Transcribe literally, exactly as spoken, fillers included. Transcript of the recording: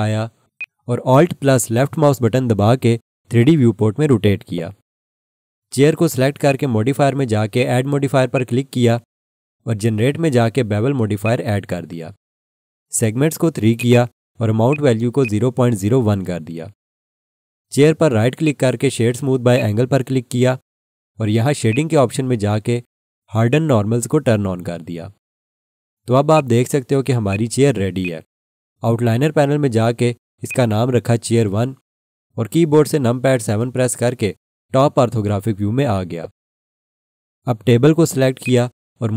आया और alt plus left mouse button दबा के थ्री डी व्यू पोर्ट में रोटेट किया। चेयर को सिलेक्ट करके मॉडिफायर में जाके ऐड मॉडिफायर पर क्लिक किया और जनरेट में जाके बेवल मॉडिफायर ऐड कर दिया। सेगमेंट्स को थ्री किया और अमाउंट वैल्यू को ज़ीरो पॉइंट ज़ीरो वन कर दिया। चेयर पर राइट क्लिक करके शेड स्मूथ बाय एंगल पर क्लिक किया और यहाँ शेडिंग के ऑप्शन में जाके हार्डन नॉर्मल्स को टर्न ऑन कर दिया। तो अब आप देख सकते हो कि हमारी चेयर रेडी है। आउटलाइनर पैनल में जाके इसका नाम रखा चेयर वन और कीबोर्ड से नंपैड सेवन प्रेस करके टॉप ऑर्थोग्राफिक व्यू में आ गया। अब टेबल को सिलेक्ट किया और